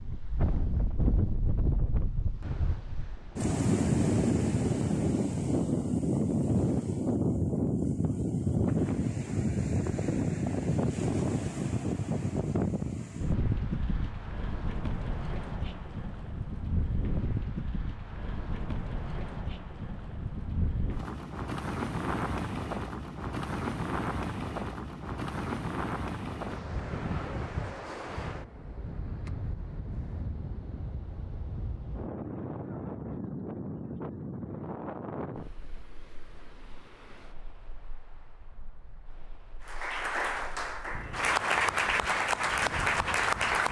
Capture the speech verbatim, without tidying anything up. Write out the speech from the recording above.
(no speech)